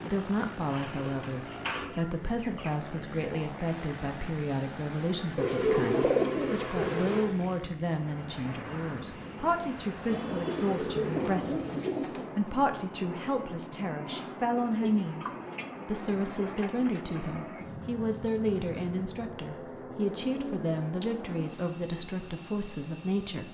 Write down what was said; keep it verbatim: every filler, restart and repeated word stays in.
It does not follow, however, that the peasant class was greatly affected by periodic revolutions of this kind, which brought little more to them than a change of rulers. Partly through physical exhaustion and breathlessness, and partly through helpless terror, she fell on her knees. The services they rendered to him, he was their leader and instructor. He achieved for them the victories over the destructive forces of nature.